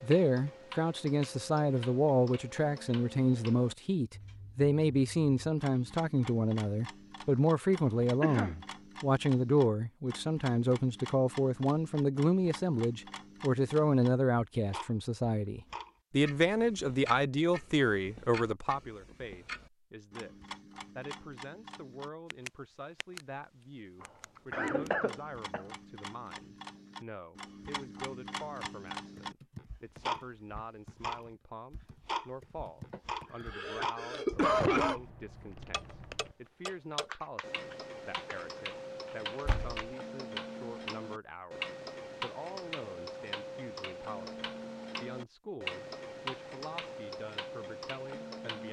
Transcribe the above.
There, crouched against the side of the wall which attracts and retains the most heat, they may be seen sometimes talking to one another, but more frequently alone, watching the door, which sometimes opens to call forth one from the gloomy assemblage or to throw in another outcast from society. The advantage of the ideal theory over the popular faith is this, that it presents the world in precisely that view which is most desirable to the mind. No, it was builded far from accident. It suffers not in smiling pomp, nor falls under the brow of rising discontent. It fears not policy, that heretic, that works on leases of short-numbered hours, but all alone stands hugely politic. The unschooled, which philosophy does for Bertelli and